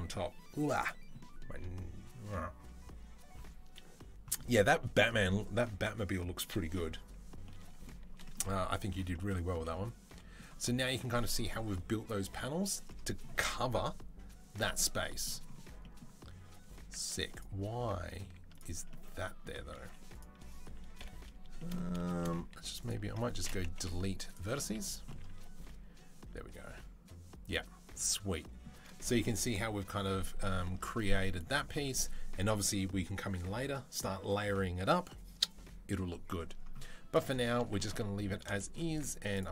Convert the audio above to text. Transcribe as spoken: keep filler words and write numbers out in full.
on top. Yeah, that Batman, that Batmobile looks pretty good. Uh, I think you did really well with that one. So now you can kind of see how we've built those panels to cover that space. Sick. Why is that there though? Um, let's just maybe, I might just go delete vertices. There we go. Yeah, sweet. So you can see how we've kind of um, created that piece, and obviously we can come in later, start layering it up. It'll look good. But for now, we're just going to leave it as is, and